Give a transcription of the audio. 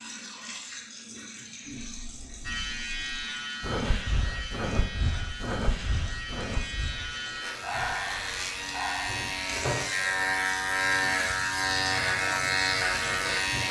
(no speech)